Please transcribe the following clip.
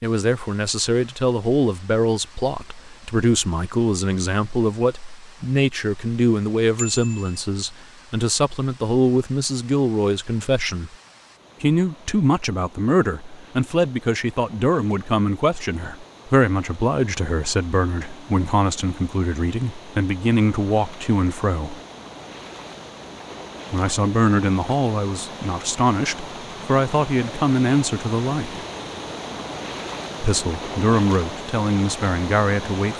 It was therefore necessary to tell the whole of Beryl's plot, to produce Michael as an example of what nature can do in the way of resemblances, and to supplement the whole with Mrs. Gilroy's confession. He knew too much about the murder, and fled because she thought Durham would come and question her. "Very much obliged to her," said Bernard, when Coniston concluded reading, and beginning to walk to and fro. When I saw Bernard in the hall, I was not astonished, for I thought he had come in answer to the light. Epistle Durham wrote, telling Miss Berengaria to wait